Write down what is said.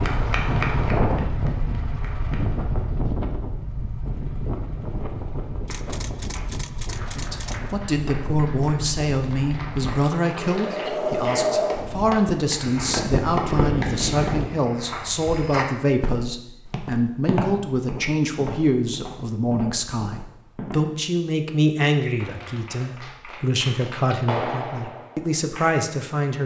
What did the poor boy say of me, his brother I killed? He asked. Far in the distance the outline of the circling hills soared above the vapours, and mingled with the changeful hues of the morning sky. "Don't you make me angry, Rakitin." Grushenka caught him up lightly, surprised to find her